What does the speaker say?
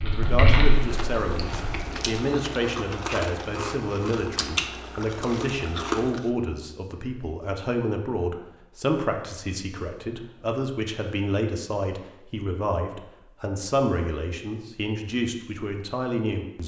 With regard to religious ceremonies, the administration of affairs, both civil and military, and the conditions for all orders of the people, at home and abroad, some practices he corrected, others which had been laid aside he revived, and some regulations he introduced which were entirely new.